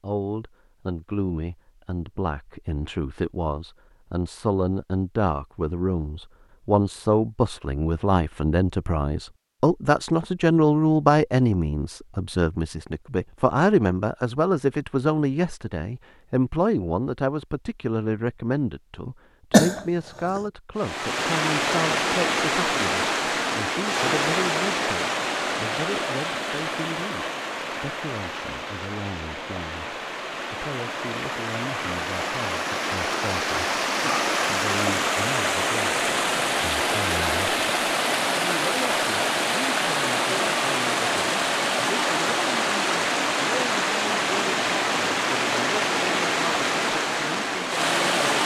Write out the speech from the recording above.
Old and gloomy and black in truth it was, and sullen and dark were the rooms, once so bustling with life and enterprise. "Oh, that's not a general rule by any means," observed Mrs. Nickleby, "for I remember, as well as if it was only yesterday, employing one that I was particularly recommended to make me a scarlet cloak at Common Scarlet Cloak this afternoon, and she said a very red face indeed." Decoration is a long thing. The poets see little or nothing of their cards at first surface, and they use all of the great and following it.